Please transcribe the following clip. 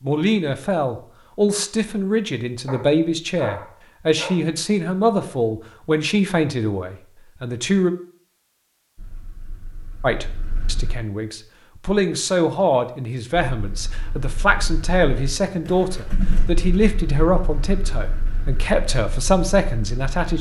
Morlina fell, all stiff and rigid, into the baby's chair, as she had seen her mother fall when she fainted away, and the two Right, Mr. Kenwigs, pulling so hard in his vehemence at the flaxen tail of his second daughter that he lifted her up on tiptoe and kept her for some seconds in that attitude.